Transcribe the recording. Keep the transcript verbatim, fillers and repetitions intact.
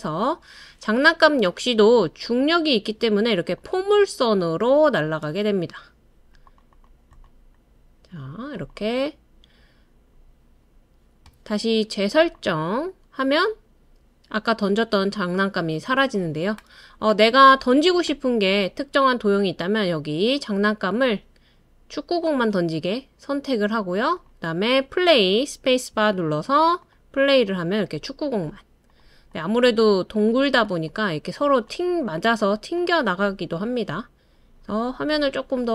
장난감 역시도 중력이 있기 때문에 이렇게 포물선으로 날아가게 됩니다. 자, 이렇게 다시 재설정 하면 아까 던졌던 장난감이 사라지는데요. 어, 내가 던지고 싶은 게 특정한 도형이 있다면 여기 장난감을 축구공만 던지게 선택을 하고요. 그 다음에 플레이 스페이스바 눌러서 플레이를 하면 이렇게 축구공만. 네, 아무래도 동굴다 보니까 이렇게 서로 튕 맞아서 튕겨 나가기도 합니다. 그래서 화면을 조금 더